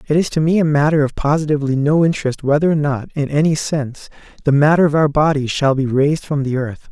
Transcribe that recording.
It is to me a matter of positively no interest whether or not, in any sense, the matter of our bodies shall be raised from the earth.